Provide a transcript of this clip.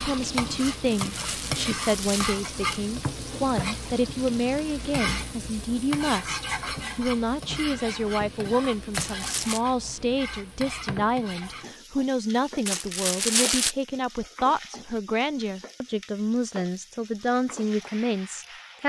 promise me 2 things, she said one day to the king. 1, that if you will marry again, as indeed you must, you will not choose as your wife a woman from some small state or distant island, who knows nothing of the world and will be taken up with thoughts of her grandeur. The subject of Muslims till the dancing recommenced.